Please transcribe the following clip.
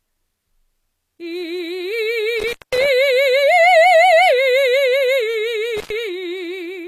(no speech)